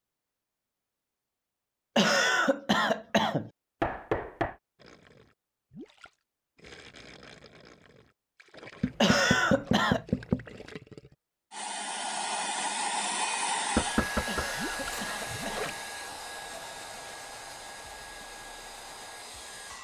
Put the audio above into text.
(no speech)